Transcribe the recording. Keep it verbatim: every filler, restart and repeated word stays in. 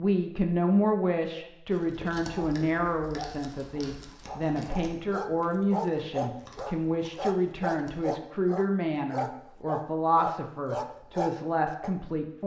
We can no more wish to return to a narrower sympathy than a painter or a musician can wish to return to his cruder manner, or a philosopher to his less complete